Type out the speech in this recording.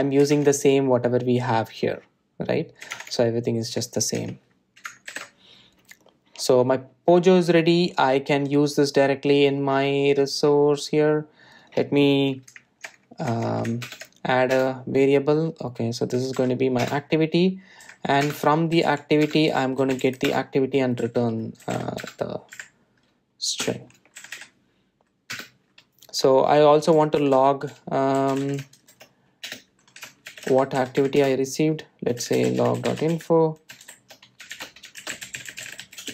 I'm using the same whatever we have here, right? So everything is just the same. So my Pojo is ready. I can use this directly in my resource here. Let me add a variable. Okay, so this is going to be my activity, and from the activity I'm going to get the activity and return the string. So I also want to log what activity I received. Let's say log.info.